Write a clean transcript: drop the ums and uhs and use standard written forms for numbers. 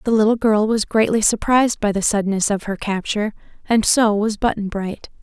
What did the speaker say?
The little girl was greatly surprised by the suddenness of her capture, and so was Button-Bright.